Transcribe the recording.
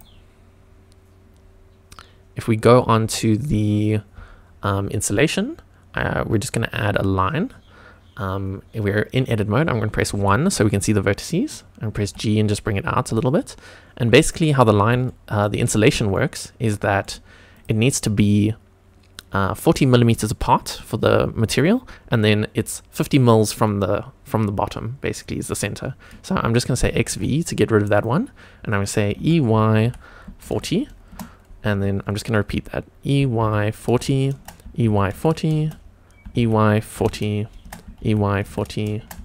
If we go onto the installation, we're just going to add a line. We're in edit mode. I'm going to press 1 so we can see the vertices, and press G and just bring it out a little bit. And basically how the installation works is that it needs to be 40 millimeters apart for the material, and then it's 50 mils from the bottom, basically, is the center. So I'm just going to say XV to get rid of that one, and I'm going to say EY 40, and then I'm just going to repeat that. EY 40, EY 40, EY 40, EY 40,